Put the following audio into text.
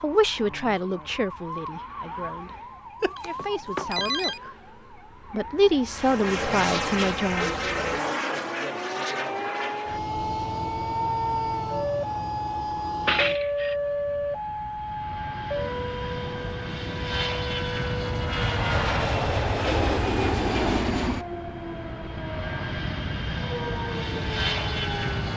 I wish you would try to look cheerful, Liddy, I groaned. You're faced with sour milk. But Liddy seldom replied to my jargon.